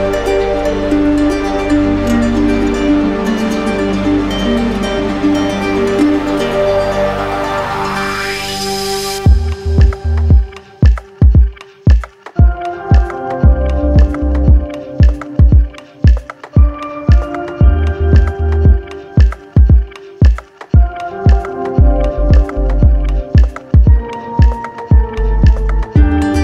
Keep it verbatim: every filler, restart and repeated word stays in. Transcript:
(no speech)